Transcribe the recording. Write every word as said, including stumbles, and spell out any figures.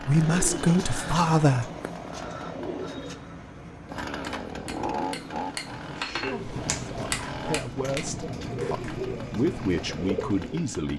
We must go to father. With which we could easily